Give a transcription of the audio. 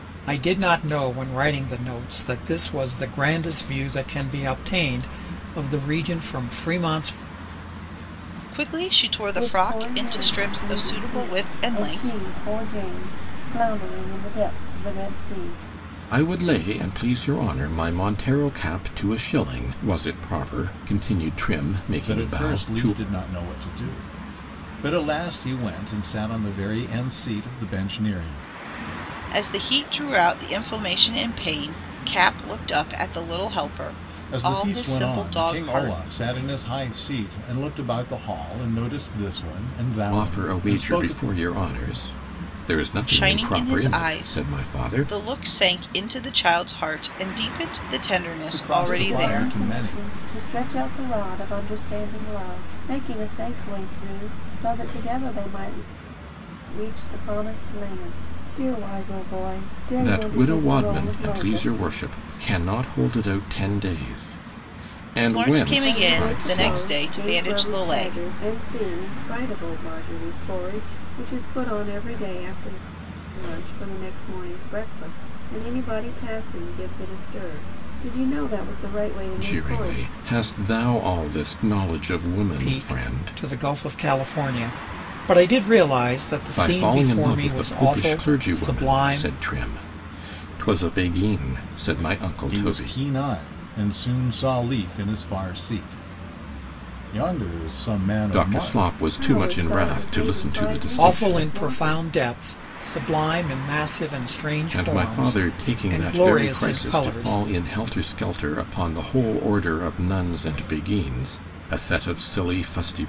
I did not know when writing the notes that this was the grandest view that can be obtained of the region from Fremont's. Quickly she tore the frock into strips of suitable width and length. I would lay, and please your honor, my Montero cap to a shilling, was it proper, continued Trim, making a bow. But at first Leaf did not know what to do. But at last he went and sat on the very end seat of the bench near him. As the heat drew out the inflammation and pain, Cap looked up at the little helper. As the feast went on, King Olaf sat in his high seat and looked about the hall and noticed this one and that one. Offer a wager before your honors. There is nothing shining in his eyes, said my father. The look sank into the child's heart and deepened the tenderness already there. To stretch out the rod of understanding love, making a safe way through, so that together they might reach the promised land. Dear wise old boy, that widow Wadman, and please your worship, cannot hold it out 10 days. And Florence came again the next day to bandage the leg. And thin, in spite of old Marjorie's porridge, which is put on every day after lunch for the next morning's breakfast, and anybody passing gives it a stir. Did you know that was the right way to make porridge? Hast thou all this knowledge of woman, friend? To the Gulf of California. But I did realize that the scene before me was awful, sublime. Said Trim. 'Twas a Beguine, said my uncle Toby. He was keen-eyed, and soon saw Leaf in his far seat. Yonder is some man of Dr. Slop was too much in wrath to listen to the distinction. Awful in profound depths, sublime in massive and strange forms, and my father taking that very crisis to fall in helter-skelter upon the whole order of nuns and Beguines, a set of silly, fusty